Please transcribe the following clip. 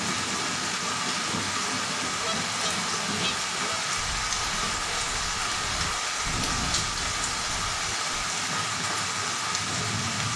(no speech)